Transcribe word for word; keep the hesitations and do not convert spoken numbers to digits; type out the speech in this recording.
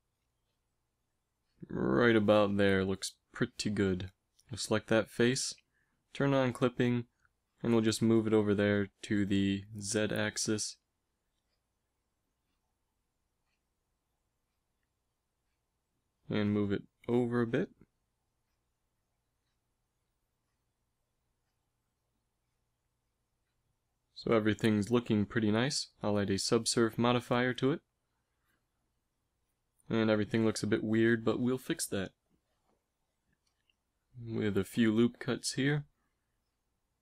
Right about there looks pretty good. We'll select that face, turn on clipping, and we'll just move it over there to the Z axis. And move it over a bit. So everything's looking pretty nice. I'll add a subsurf modifier to it. And everything looks a bit weird, but we'll fix that with a few loop cuts here.